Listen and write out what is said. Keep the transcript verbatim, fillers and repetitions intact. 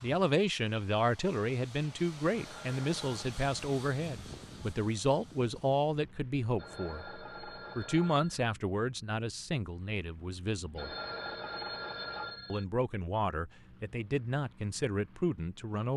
The elevation of the artillery had been too great, and the missiles had passed overhead, but the result was all that could be hoped for. For two months afterwards, not a single native was visible. In broken water, that they did not consider it prudent to run over.